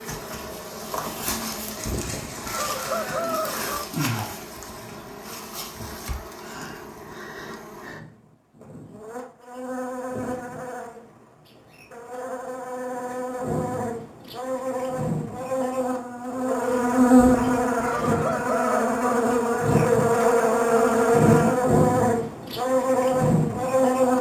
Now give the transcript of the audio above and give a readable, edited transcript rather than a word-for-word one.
(no speech)